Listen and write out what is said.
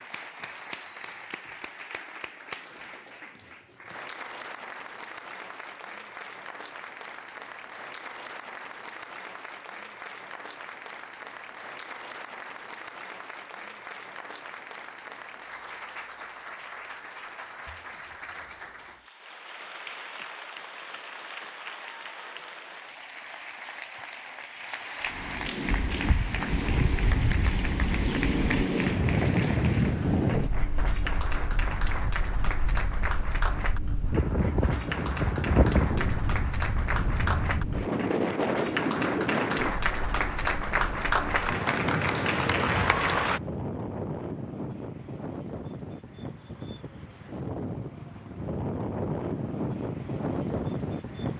(no speech)